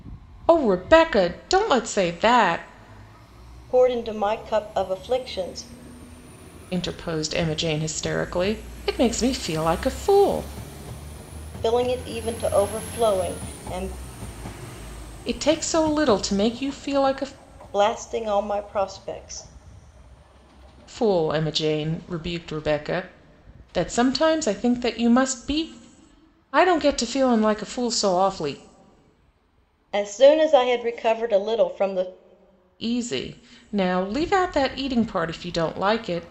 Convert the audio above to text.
Oh, Rebecca, don't let's say that. Poured into my cup of afflictions, interposed Emma Jane hysterically. It makes me feel like a fool. Filling it even to overflowing, and it takes so little to make you feel like a blasting all my prospects. Fool, Emma Jane, rebuked Rebecca, that sometimes I think that you must be. I don't get to feeling like a fool so awfully. As soon as I had recovered a little from the Easy. Now leave out that eating part if you don't like it.